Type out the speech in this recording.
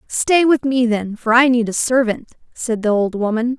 "Stay with me then, for I need a servant," said the old woman.